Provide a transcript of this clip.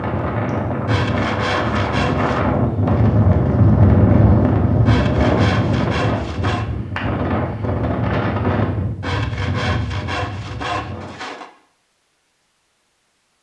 (no speech)